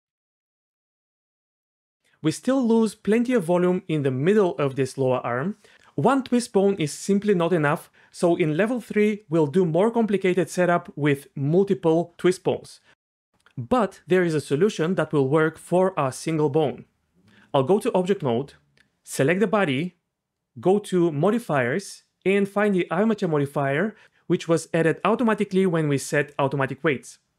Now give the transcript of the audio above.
We still lose plenty of volume in the middle of this lower arm. One twist bone is simply not enough, so in level 3 we'll do more complicated setup with multiple twist bones. But there is a solution that will work for a single bone. I'll go to Object Node, select the body, go to Modifiers, and find the Iometry modifier, which was added automatically when we set automatic weights.